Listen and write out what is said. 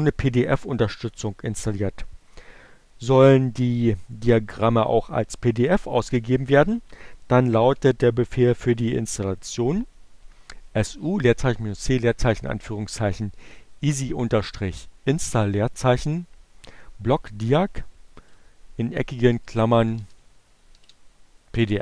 ohne PDF-Unterstützung installiert. Sollen die Diagramme auch als PDF ausgegeben werden, dann lautet der Befehl für die Installation su -c Leerzeichen easy-install Leerzeichen blockdiag in eckigen Klammern PDF.